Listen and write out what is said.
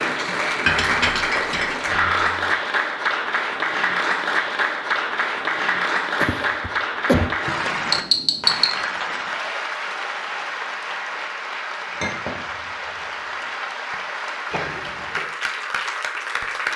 (no speech)